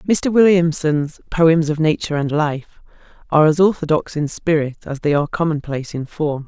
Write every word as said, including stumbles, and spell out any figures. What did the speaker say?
Mister Williamson's Poems of Nature and Life are as orthodox in spirit as they are commonplace in form.